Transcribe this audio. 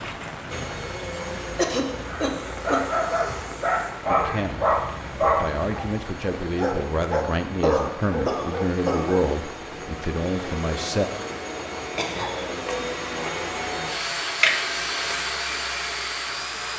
You can't, by arguments which I believe will rather grant me as a hermit, ignorant of the world, and fit only for myself.